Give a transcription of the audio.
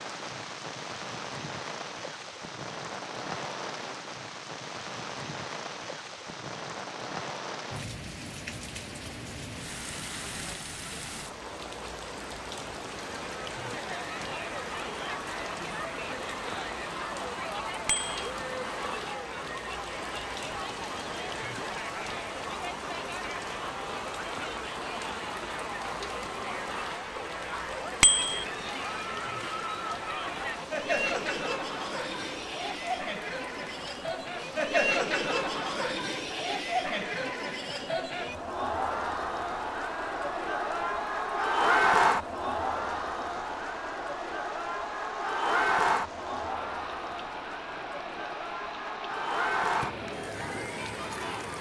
(no speech)